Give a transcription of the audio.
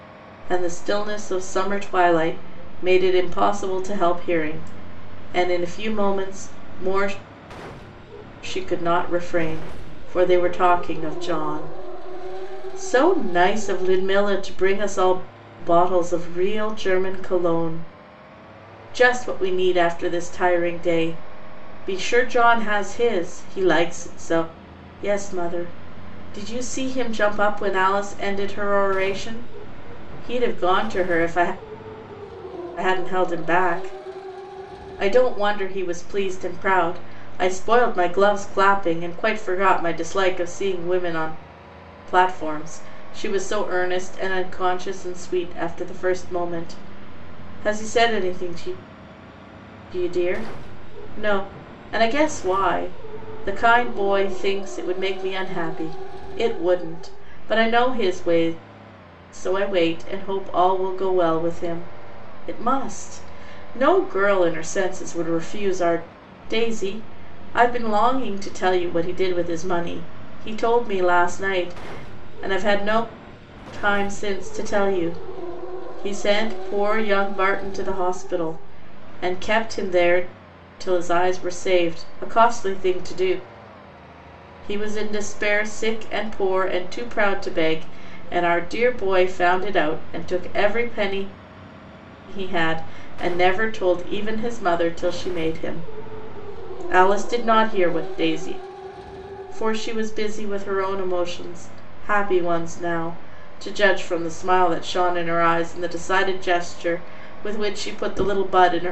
and the stillness of summer twilight made it impossible to help hearing, and in a few moments more she could not refrain, for they were talking of John. "So nice of Ludmilla to bring us all bottles of real German cologne. Just what we need after this tiring day. Be sure John has his, he likes it so." "Yes, Mother. Did you see him jump up when Alice ended her oration? He'd have gone to her if I hadn't held him back. I don't wonder he was pleased and proud. I spoiled my gloves clapping, and quite forgot my dislike of seeing women on platforms. She was so earnest and unconscious and sweet after the first moment. Has he said anything to you, dear?" "No, and I guess why. The kind boy thinks it would make me unhappy. It wouldn't, but I know his ways, so I wait and hope all will go well with him. It must. No girl in her senses would refuse our Daisy. I've been longing to tell you what he did with his money. He told me last night, and I've had no time since to tell you. He sent poor young Barton to the hospital, and kept him there till his eyes were saved, a costly thing to do. He was in despair, sick and poor, and too proud to beg, and our dear boy found it out, and took every penny he had, and never told even his mother till she made him." Alice did not hear what Daisy, for she was busy with her own emotions, happy ones now, to judge from the smile that shone in her eyes and the decided gesture with which she put the little bud in